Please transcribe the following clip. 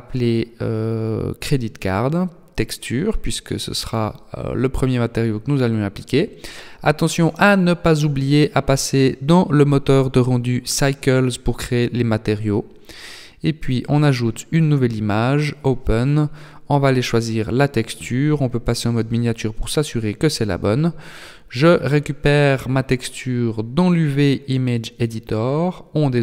appeler Credit Card texture, puisque ce sera le premier matériau que nous allons appliquer. Attention à ne pas oublier à passer dans le moteur de rendu Cycles pour créer les matériaux. Et puis on ajoute une nouvelle image, Open. On va aller choisir la texture. On peut passer en mode miniature pour s'assurer que c'est la bonne. Je récupère ma texture dans l'UV Image Editor. On